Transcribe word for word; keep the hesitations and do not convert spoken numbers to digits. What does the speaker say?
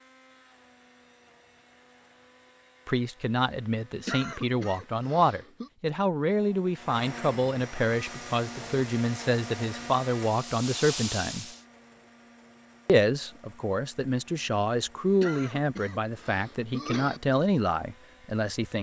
Priests cannot admit that Saint Peter walked on water. Yet how rarely do we find trouble in a parish because the clergyman says that his father walked on the Serpentine. It is, of course, that Mister Shaw is cruelly hampered by the fact that he cannot tell any lie unless he thinks